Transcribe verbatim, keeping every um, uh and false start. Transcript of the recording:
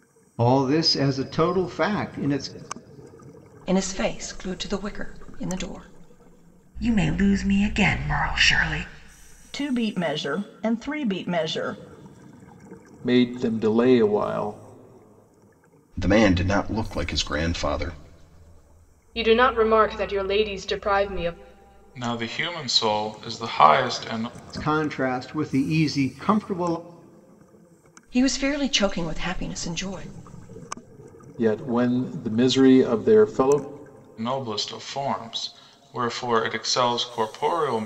All this as a total fact in its... In his face, glued to the wicker in the door. You may lose me again, Merle Shirley. Two-beat measure and three-beat measure. Made them delay a while. The man did not look like his grandfather. You do not remark that your ladies deprive me of... Now the human soul is the highest and... Contrast with the easy, comfortable... He was fairly choking with happiness and joy. Yet when the misery of their fellow... Noblest of forms, wherefore it excels corporeal...